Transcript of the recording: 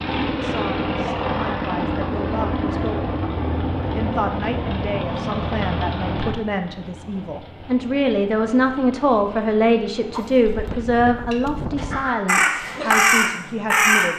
songs likewise that your love was gold, and thought night and day of some plan that might put an end to this evil. And really there was nothing at all for her ladyship to do but preserve a lofty silence. I think he had committed